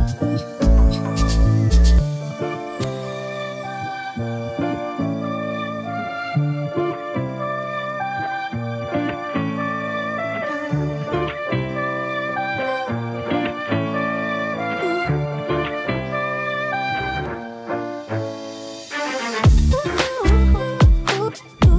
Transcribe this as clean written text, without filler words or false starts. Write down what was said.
(no speech)